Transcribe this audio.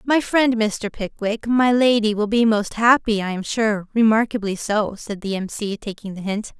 "My friend Mr. Pickwick, my lady will be most happy, I am sure, remarkably so," said the MC, taking the hint.